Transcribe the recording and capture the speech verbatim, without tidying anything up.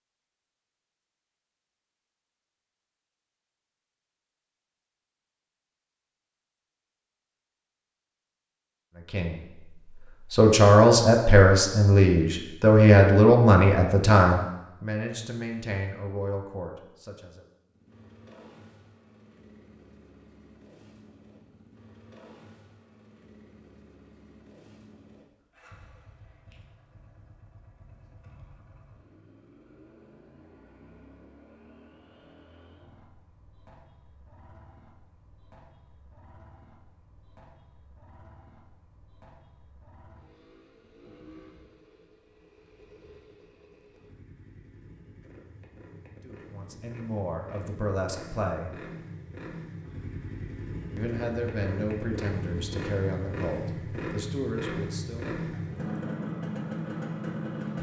A king. So Charles at Paris and Liege, though he had little money at the time, managed to maintain a royal court such as it was. Wants any more of the burlesque play. Even had there been no pretenders to carry on the cult, the stewards would still